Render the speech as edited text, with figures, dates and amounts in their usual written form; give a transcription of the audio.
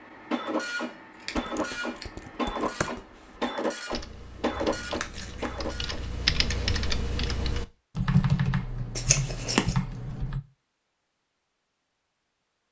(no speech)